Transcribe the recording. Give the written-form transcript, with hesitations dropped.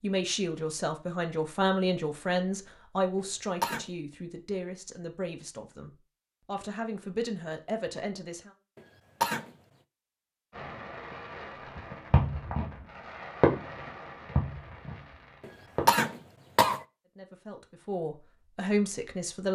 You may shield yourself behind your family and your friends. I will strike at you through the dearest and the bravest of them. After having forbidden her ever to enter this house... never felt before, a homesickness for the